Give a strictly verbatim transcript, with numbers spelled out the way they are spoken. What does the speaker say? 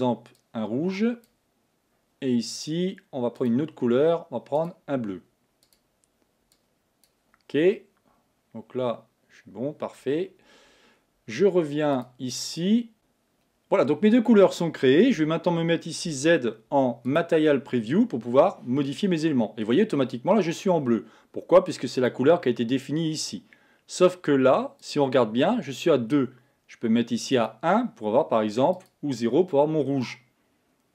exemple un rouge. Et ici, on va prendre une autre couleur. On va prendre un bleu. Ok. Donc là, je suis bon, parfait. Je reviens ici. Voilà, donc mes deux couleurs sont créées. Je vais maintenant me mettre ici Z en Material Preview pour pouvoir modifier mes éléments. Et vous voyez, automatiquement, là, je suis en bleu. Pourquoi? Puisque c'est la couleur qui a été définie ici. Sauf que là, si on regarde bien, je suis à deux. Je peux mettre ici à un pour avoir, par exemple, ou zéro pour avoir mon rouge.